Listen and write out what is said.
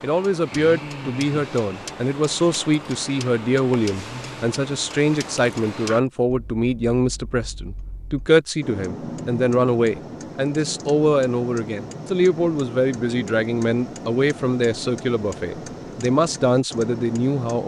It always appeared to be her turn, and it was so sweet to see her dear William, and such a strange excitement to run forward to meet young Mr. Preston, to curtsy to him, and then run away. And this over and over again. Sir Leopold was very busy dragging men away from their circular buffet. They must dance whether they knew how